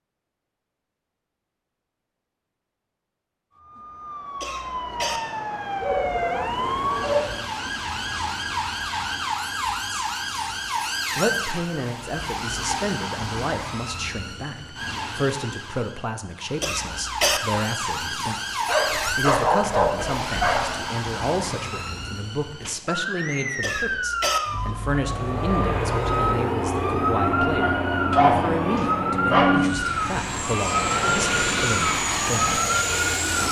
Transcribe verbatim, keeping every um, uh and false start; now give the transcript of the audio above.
Let pain and its effort be suspended, and life must shrink back, first into protoplasmic shapelessness, thereafter into death. It is the custom in some families to enter all such records in a book especially made for the purpose, and furnished with an index which enables the quiet player to refer immediately to any interesting fact belonging to this particular thing.